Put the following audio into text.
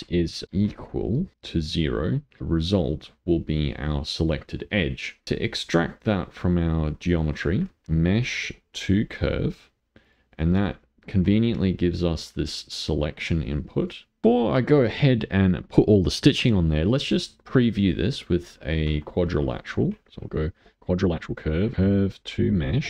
is equal to 0, the result will be our selected edge. To extract that from our geometry, mesh to curve, and that conveniently gives us this selection input. Before I go ahead and put all the stitching on there, let's just preview this with a quadrilateral. So I'll go quadrilateral curve, curve to mesh.